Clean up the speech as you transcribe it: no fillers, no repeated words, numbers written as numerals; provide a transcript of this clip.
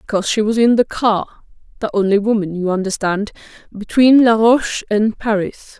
'cause she was in the car, the only woman, you understand, between La Roche and Paris.